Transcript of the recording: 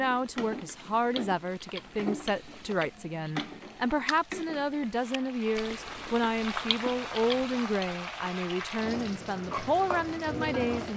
now to work as hard as ever to get things set to rights again, and perhaps in another dozen of years, when I am feeble, old, and gray, I may return and spend the poor remnant of my days